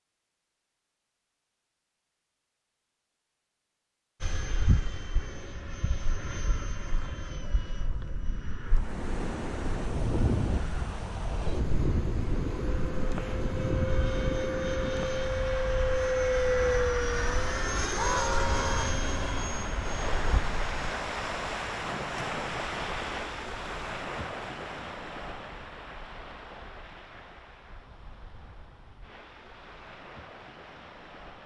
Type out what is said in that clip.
(no speech)